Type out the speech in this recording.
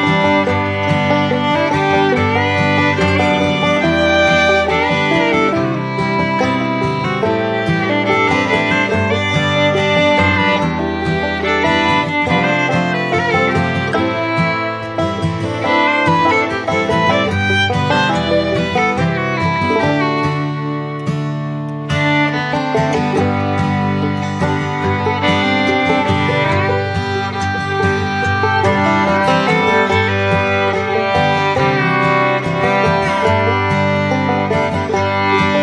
(no speech)